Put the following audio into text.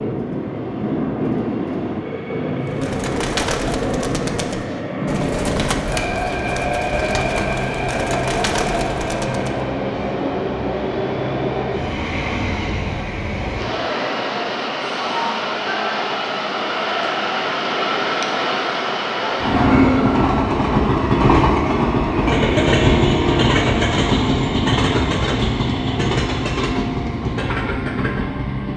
(no speech)